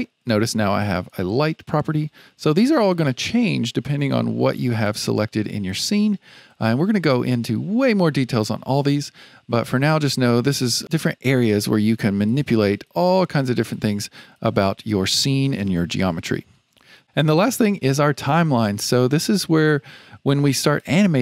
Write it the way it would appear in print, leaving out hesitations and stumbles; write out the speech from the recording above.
Notice now I have a light property. So these are all going to change depending on what you have selected in your scene. And we're going to go into way more details on all these. But for now, just know this is different areas where you can manipulate all kinds of different things about your scene and your geometry. And the last thing is our timeline. So this is where when we start animating,